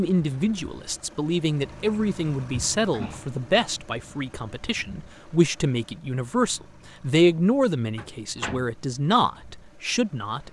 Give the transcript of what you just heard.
Individualists, believing that everything would be settled for the best by free competition, wish to make it universal. They ignore the many cases where it does not, should not,